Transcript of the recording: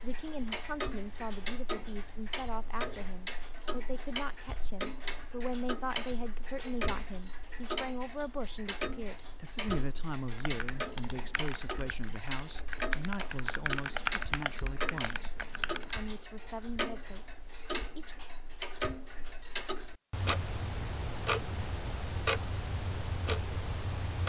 The king and his huntsmen saw the beautiful beast and set off after him, but they could not catch him, for when they thought they had certainly got him, he sprang over a bush and disappeared. Considering the time of year and the exposed situation of the house, the night was almost preternaturally quiet. On which were 7 bed plates, each.